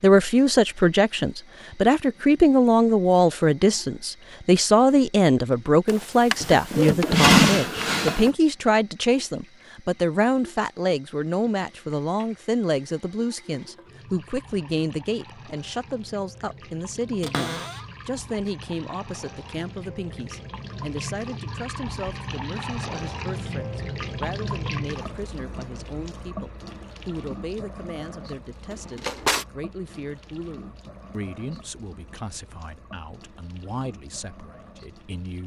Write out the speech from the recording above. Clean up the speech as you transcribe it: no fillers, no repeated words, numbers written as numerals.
There were few such projections, but after creeping along the wall for a distance, they saw the end of a broken flagstaff near the top edge. The Pinkies tried to chase them, but their round, fat legs were no match for the long, thin legs of the Blueskins, who quickly gained the gate and shut themselves up in the city again. Just then he came opposite the camp of the Pinkies, and decided to trust himself to the mercies of his Earth friends, rather than be made a prisoner by his own people, who would obey the commands of their detested, greatly feared Uluru. Ingredients will be classified out and widely separated in use.